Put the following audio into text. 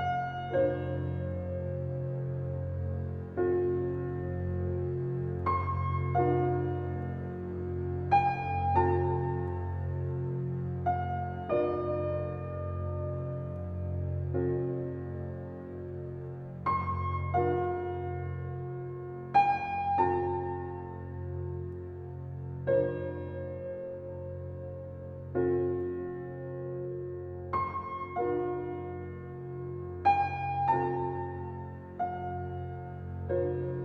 (no speech)